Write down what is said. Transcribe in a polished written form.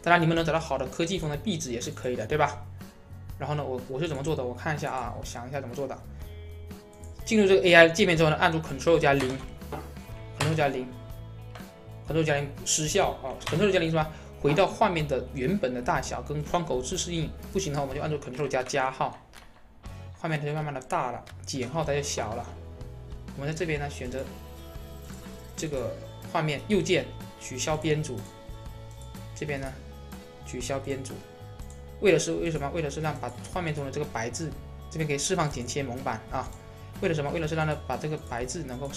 当然你们能找到好的科技风的壁纸也是可以的，对吧？然后呢，我是怎么做的？我看一下啊，我想一下怎么做的。进入这个 AI 界面之后呢，按住 Ctrl 加0 ，Ctrl 加0 ，Ctrl 加0失效啊 ，Ctrl 加0是吧？回到画面的原本的大小跟窗口自适应，不行的话我们就按住 Ctrl 加加号，画面它就慢慢的大了，减号它就小了。我们在这边呢选择这个画面右键取消编组，这边呢取消编组，为什么？为的是让把画面中的这个白字这边可以释放剪切蒙版啊。为了什么？为了是让它把这个白字能够